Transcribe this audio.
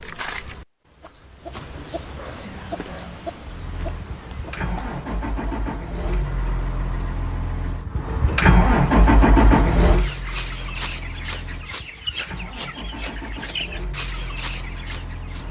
(no speech)